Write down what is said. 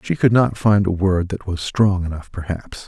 She could not find a word that was strong enough, perhaps.